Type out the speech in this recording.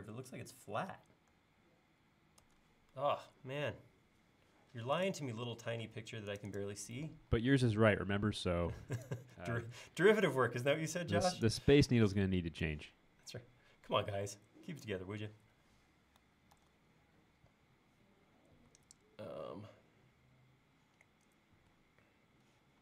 It looks like it's flat. Oh, man. You're lying to me, little tiny picture that I can barely see. But yours is right, remember? So derivative work, isn't that what you said, Josh? The Space Needle's going to need to change. That's right. Come on, guys. Keep it together, would you?